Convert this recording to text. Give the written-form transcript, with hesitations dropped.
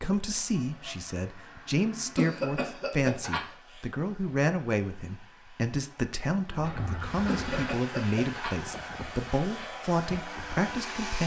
"Come to see," she said, "James Steerforth's Fancy, the girl who ran away with him, and is the town talk of the commonest people of the native place, the bold, flaunting, practised companion